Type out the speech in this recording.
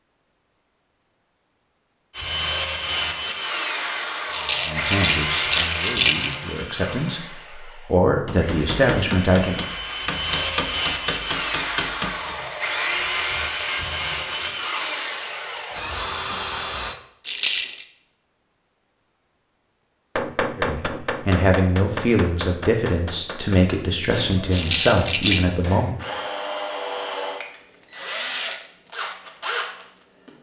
Your acceptance or that the establishment title and having no feelings of diffidence to make it distressing to himself even at the moment.